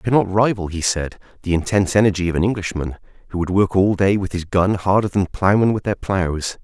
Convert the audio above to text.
cannot rival, he said, the intense energy of an Englishman, who would work all day with his gun harder than ploughmen with their ploughs.